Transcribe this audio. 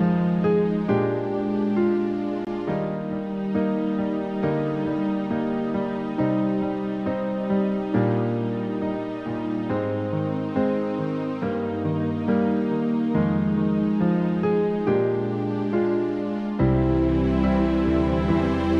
(no speech)